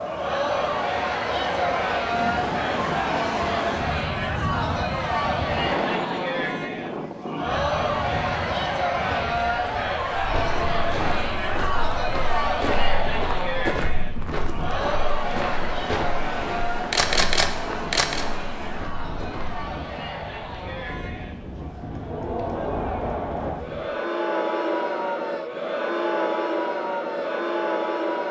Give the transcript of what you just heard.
(no speech)